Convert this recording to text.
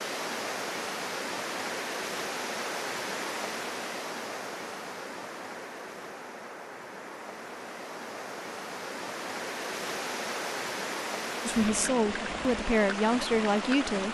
From his soul with a pair of youngsters like you two.